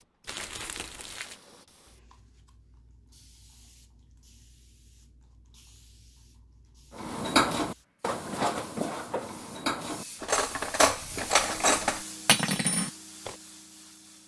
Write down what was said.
(no speech)